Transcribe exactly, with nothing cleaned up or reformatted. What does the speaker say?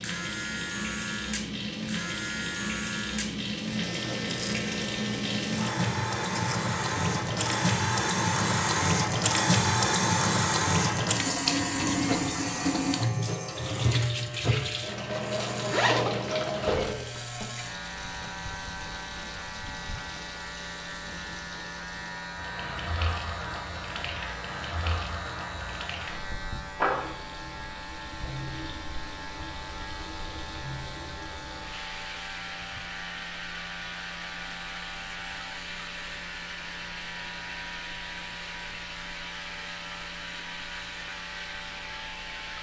(no speech)